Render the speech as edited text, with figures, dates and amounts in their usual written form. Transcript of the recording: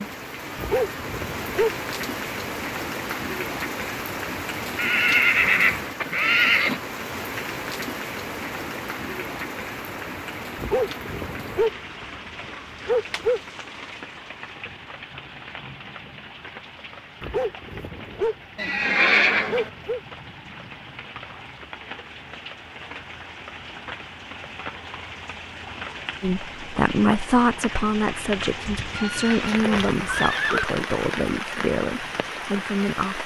That my thoughts upon that subject concern anyone but myself, replied the old lady severely, and from an